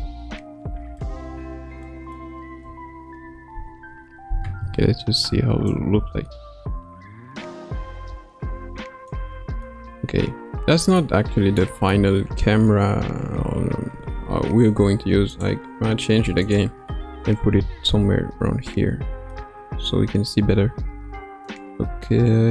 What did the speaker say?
Okay, let's just see how it will look like. Okay, that's not actually the final camera we're going to use. I'm gonna change it again and put it somewhere around here so we can see better. Okay.